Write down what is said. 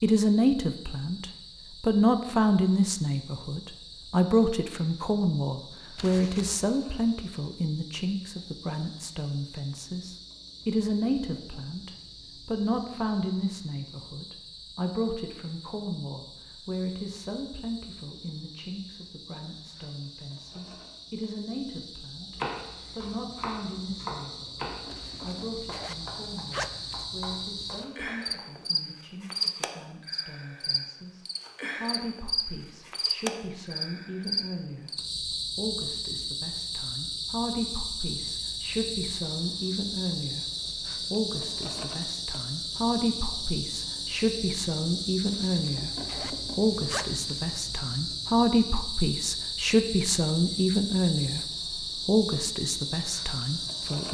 It is a native plant, but not found in this neighbourhood. I brought it from Cornwall, where it is so plentiful in the chinks of the granite stone fences. It is a native plant, but not found in this neighbourhood. I brought it from Cornwall, where it is so plentiful in the chinks of the granite stone fences. It is a native plant, but not found in this neighbourhood. I brought it from Cornwall, where it is so plentiful in the chinks of the granite stone fences. Hardy poppies should be sown even earlier. August is the best time. Hardy poppies should be sown even earlier. August is the best time. Hardy poppies should be sown even earlier. August is the best time. Hardy poppies should be sown even earlier. August is the best time for